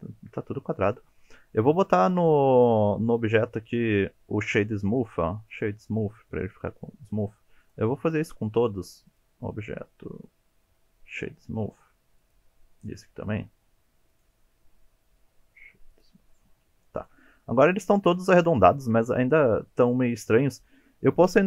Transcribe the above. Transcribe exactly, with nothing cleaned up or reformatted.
tá tudo quadrado. Eu vou botar no, no objeto aqui o Shade Smooth, ó. Shade Smooth, para ele ficar com Smooth. Eu vou fazer isso com todos. Objeto Shade Smooth. E esse aqui também. Tá. Agora eles estão todos arredondados, mas ainda estão meio estranhos. Eu posso ainda